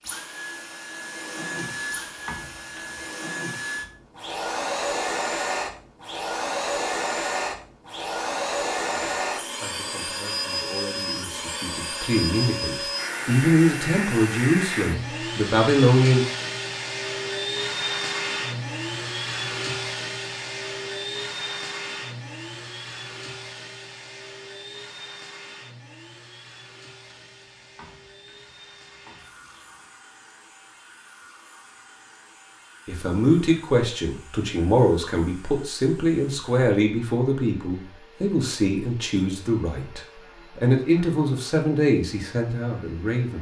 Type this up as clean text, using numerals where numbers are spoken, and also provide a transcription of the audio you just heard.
Pre-indicate. Even in the Temple of Jerusalem, the Babylonian If a mooted question touching morals can be put simply and squarely before the people, they will see and choose the right. And at intervals of 7 days he sent out a raven